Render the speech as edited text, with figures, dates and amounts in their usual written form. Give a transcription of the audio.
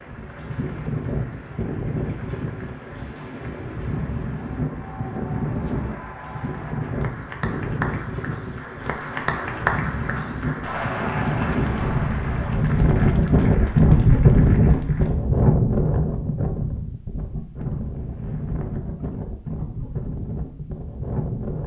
(no speech)